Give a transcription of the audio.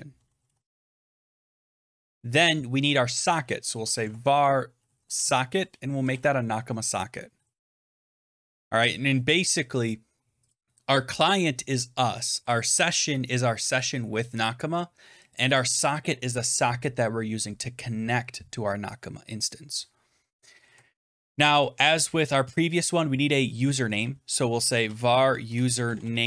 Then we need our socket. So we'll say var socket, and we'll make that a Nakama socket. All right. And then basically our client is us. Our session is our session with Nakama, and our socket is the socket that we're using to connect to our Nakama instance. Now, as with our previous one, we need a username. So we'll say var username.